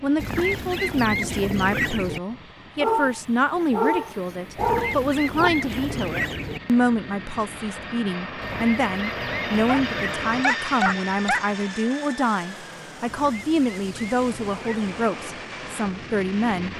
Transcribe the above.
When the Queen told His Majesty of my proposal, he at first not only ridiculed it, but was inclined to veto it. The moment my pulse ceased beating, and then, knowing that the time had come when I must either do or die, I called vehemently to those who were holding the ropes, some 30 men,